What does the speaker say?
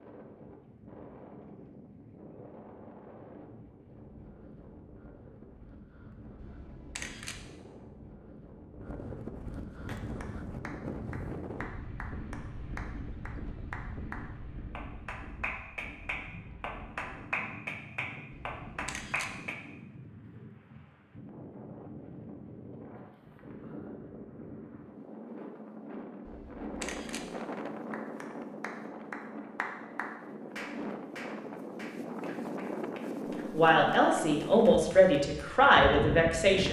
While Elsie, almost ready to cry with vexation,